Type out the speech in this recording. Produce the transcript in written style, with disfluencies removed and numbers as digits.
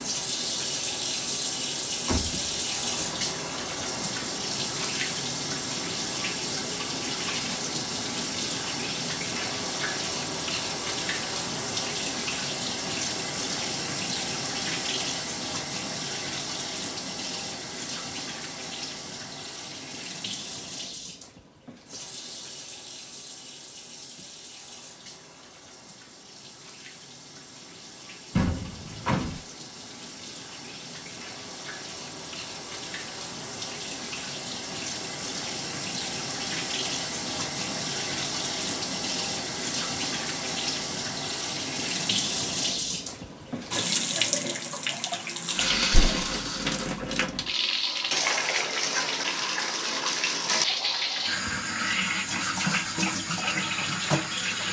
(no speech)